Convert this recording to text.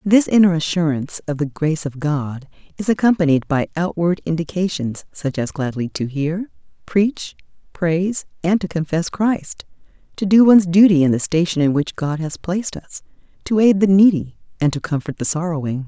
This inner assurance of the grace of God is accompanied by outward indications such as gladly to hear, preach, praise, and to confess Christ, to do one's duty in the station in which God has placed us, to aid the needy, and to comfort the sorrowing.